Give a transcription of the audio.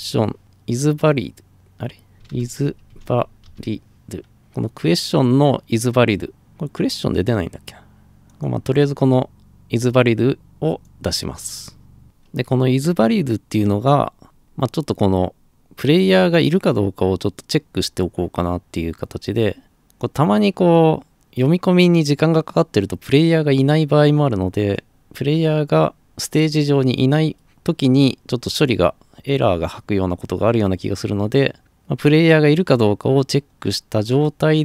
ション is valid is valid このクエスチョンの is valid これクエスチョンで出ないんだっけな、とりあえずこの is valid を出します。でこの is valid っていうのが、ちょっとこのプレイヤーがいるかどうかをちょっとチェックしておこうかなっていう形で、たまに読み込みに時間がかかってるとプレイヤーがいない場合もあるので、プレイヤーがステージ上にいない時にちょっと処理がエラーが吐くようなことがあるような気がするので、プレイヤーがいるかどうかをチェックした状態